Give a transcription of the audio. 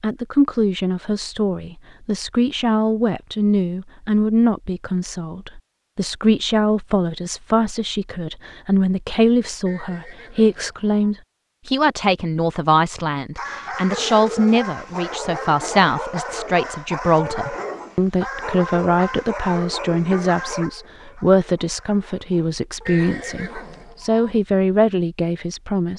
At the conclusion of her story, the screech owl wept anew and would not be consoled. The screech owl followed as fast as she could, and when the Caliph saw her, he exclaimed, "You are taken north of Iceland, and the shoals never reach so far south as the Straits of Gibraltar." That could have arrived at the palace during his absence, worth the discomfort he was experiencing. So he very readily gave his promise.